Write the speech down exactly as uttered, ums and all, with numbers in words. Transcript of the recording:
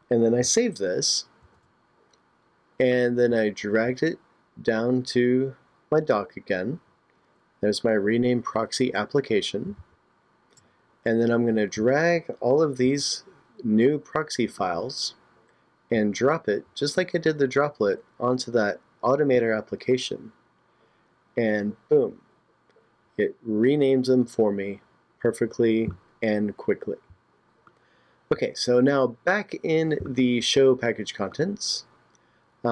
And then I save this, and then I dragged it down to my dock again. There's my rename proxy application. And then I'm going to drag all of these new proxy files and drop it, just like I did the droplet, onto that Automator application. And boom, it renames them for me perfectly and quickly. Okay, so now back in the show package contents,